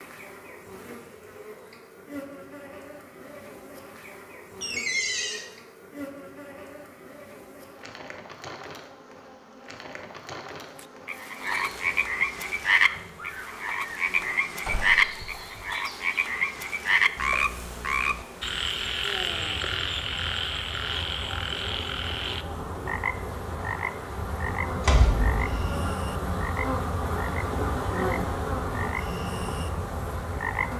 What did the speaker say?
(no speech)